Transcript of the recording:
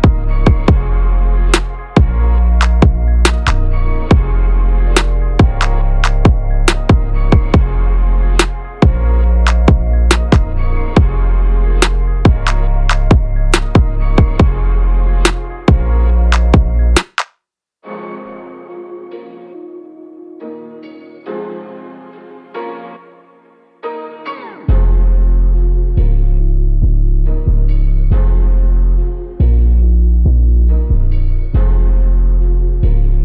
(no speech)